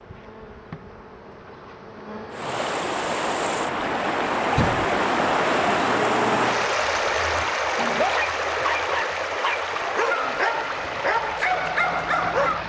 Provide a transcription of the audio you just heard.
(no speech)